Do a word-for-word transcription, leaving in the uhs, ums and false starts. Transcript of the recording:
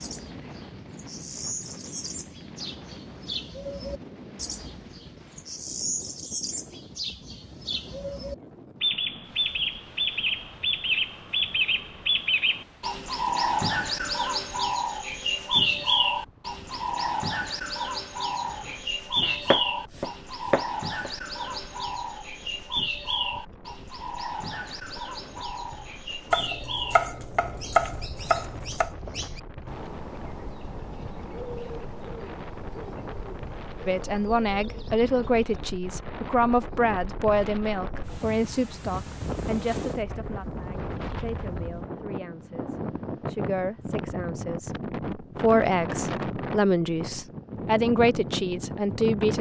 And one egg, a little grated cheese, a crumb of bread boiled in milk or in soup stock, and just a taste of nutmeg. Potato meal, three ounces. Sugar, six ounces. Four eggs. Lemon juice. Add in grated cheese and two beaten